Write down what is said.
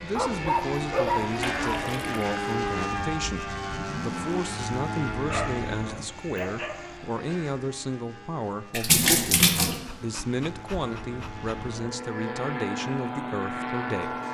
This is because it obeys a technical law from gravitation. The force is not inversely as the square or any other single power of the distance. This minute quantity represents the retardation of the Earth per day.